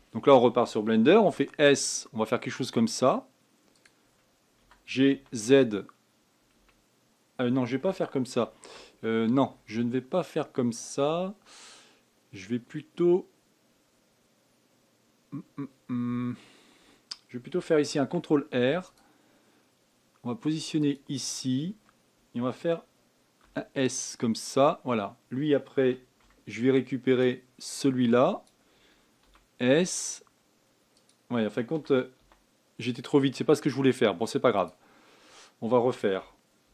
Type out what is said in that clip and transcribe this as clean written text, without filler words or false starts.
Donc là, on repart sur Blender, on fait S, on va faire quelque chose comme ça. G, Z. Non, je ne vais pas faire comme ça. Non, je ne vais pas faire comme ça. Je vais plutôt... Je vais plutôt faire ici un CTRL R. On va positionner ici. Et on va faire un S comme ça. Voilà. Lui, après, je vais récupérer celui-là. S. Ouais, en fin de compte, j'étais trop vite. C'est pas ce que je voulais faire. Bon, c'est pas grave. On va refaire.